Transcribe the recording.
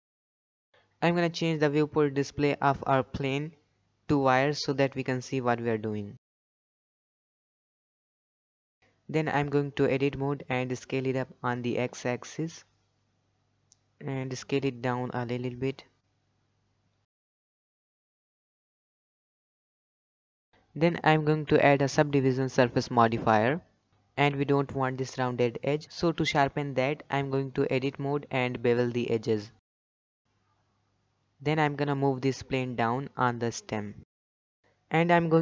I'm gonna change the viewport display of our plane to wires so that we can see what we are doing. Then I'm going to edit mode and scale it up on the x-axis and scale it down a little bit. Then I'm going to add a subdivision surface modifier, and we don't want this rounded edge, so to sharpen that I'm going to edit mode and bevel the edges. Then I'm gonna move this plane down on the stem, and I'm going